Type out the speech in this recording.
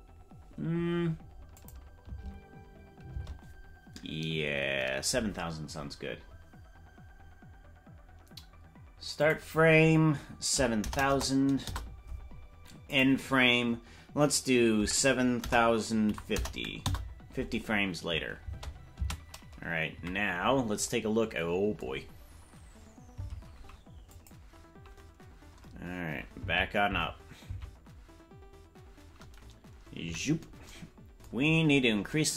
Yeah, 7,000 sounds good. Start frame, 7,000. End frame, let's do 7,050. 50 frames later. Alright, now let's take a look. Oh boy. Alright, back on up. Zoop. We need to increase